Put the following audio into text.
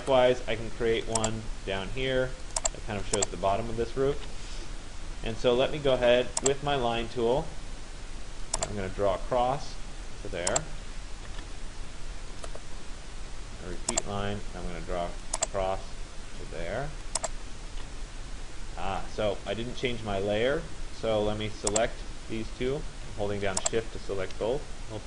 Likewise, I can create one down here that kind of shows the bottom of this roof. And so let me go ahead with my line tool. I'm going to draw across to there. A repeat line. I'm going to draw across to there. So I didn't change my layer. So let me select these two. I'm holding down Shift to select both.